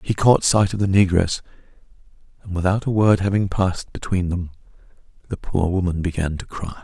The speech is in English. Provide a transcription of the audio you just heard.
he caught sight of the negress, and without a word having passed between them, the poor woman began to cry.